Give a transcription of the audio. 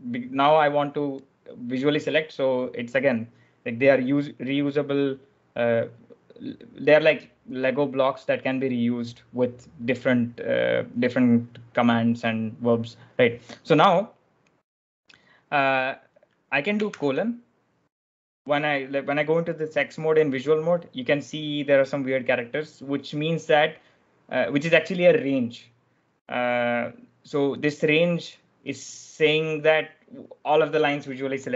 now I want to visually select. So it's again like they are reusable. They are like Lego blocks that can be reused with different commands and verbs, right? So now I can do colon. When I go into this text mode in visual mode, you can see there are some weird characters, which means that which is actually a range. So this range is saying that all of the lines visually selected